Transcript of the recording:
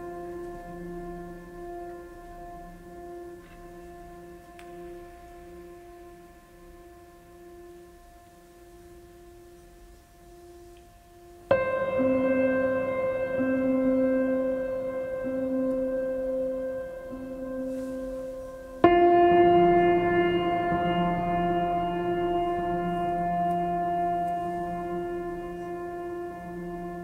(no speech)